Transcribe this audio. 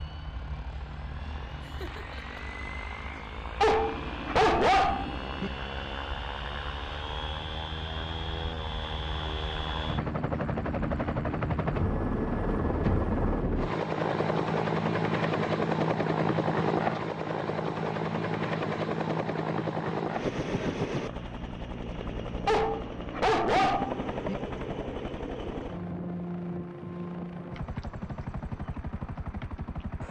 (no speech)